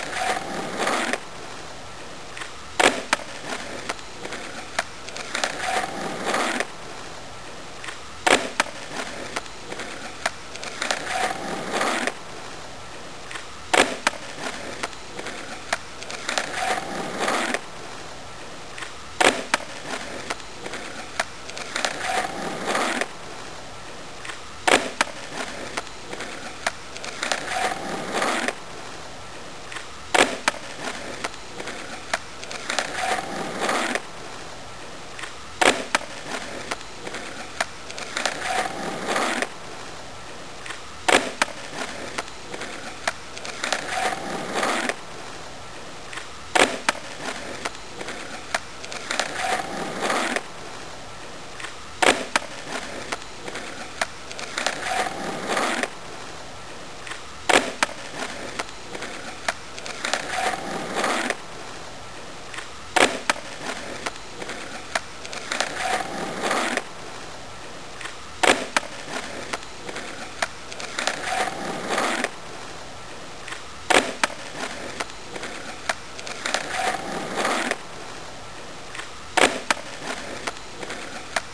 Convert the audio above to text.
(no speech)